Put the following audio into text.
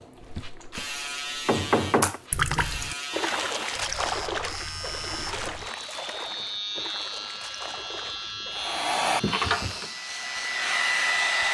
(no speech)